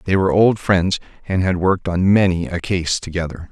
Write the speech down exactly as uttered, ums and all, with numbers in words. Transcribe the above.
They were old friends and had worked on many a case together.